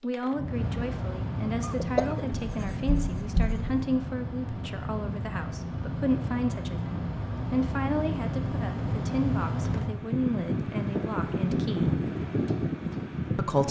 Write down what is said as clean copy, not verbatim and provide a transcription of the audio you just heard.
We all agreed joyfully, and as the title had taken our fancy, we started hunting for a blue pitcher all over the house, but couldn't find such a thing, and finally had to put up with a tin box with a wooden lid and a lock and key.